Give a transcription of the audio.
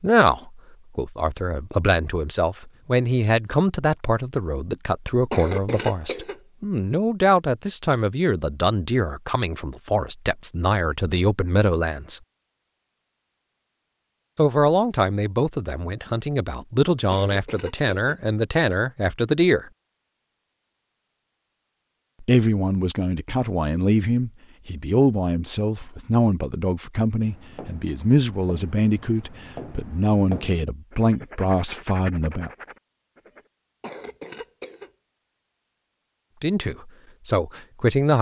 "Now," quoth Arthur à Bland to himself, when he had come to that part of the road that cut through a corner of the forest, "no doubt at this time of year the dun deer are coming from the forest depths nigher to the open meadow lands." So for a long time they both of them went hunting about, Little John after the Tanner, and the Tanner after the deer. Everyone was going to cut away and leave him. He'd be all by himself, with no one but the dog for company, and be as miserable as a bandicoot, but no one cared a blank brass farden about. Into. So, quitting the